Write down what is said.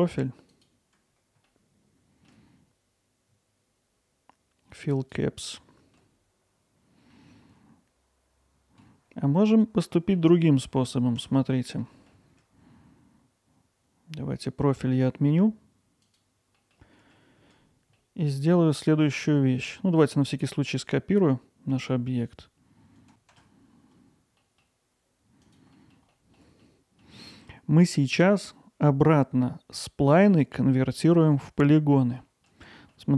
профиль. Fill caps. А можем поступить другим способом. Смотрите. Давайте профиль я отменю. И сделаю следующую вещь. Ну, давайте на всякий случай скопирую наш объект. Мы сейчас обратно сплайны конвертируем в полигоны.